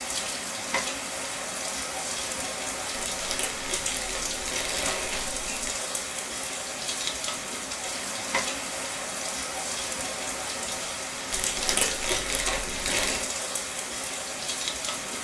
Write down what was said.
(no speech)